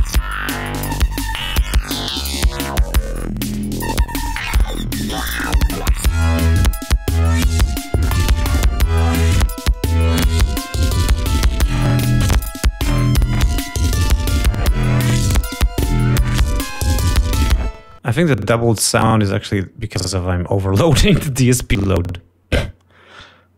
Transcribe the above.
I think the doubled sound is actually because of I'm overloading the DSP load.